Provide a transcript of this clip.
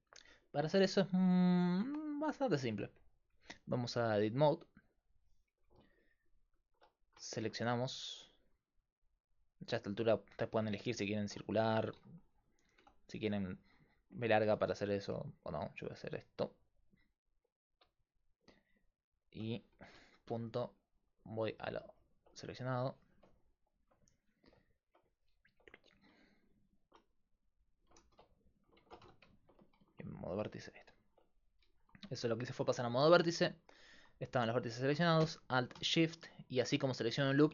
Para hacer eso es bastante simple. Vamos a Edit Mode. Seleccionamos. Ya a esta altura ustedes pueden elegir si quieren circular, si quieren B larga para hacer eso o no. Yo voy a hacer esto. Y punto, voy a lo seleccionado. Y en modo vértice esto. Eso lo que hice fue pasar a modo vértice. Estaban los vértices seleccionados, Alt Shift, y así como selecciono un loop,